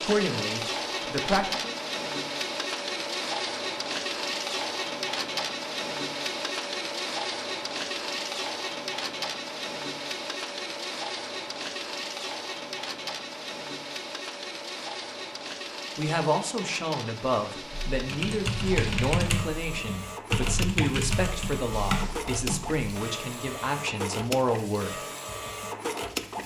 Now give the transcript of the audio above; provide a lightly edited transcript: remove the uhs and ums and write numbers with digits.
Accordingly, the practice. We have also shown above that neither fear nor inclination, but simply respect for the law, is a spring which can give actions a moral worth.